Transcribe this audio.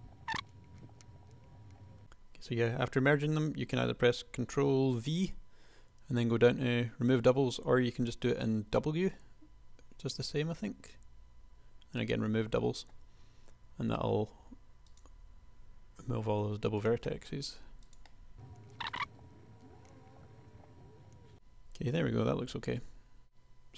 So yeah, after merging them, you can either press Ctrl V and then go down to remove doubles, or you can just do it in W, just the same I think, and again remove doubles, and that'll remove all those double vertexes. Okay, there we go, that looks okay.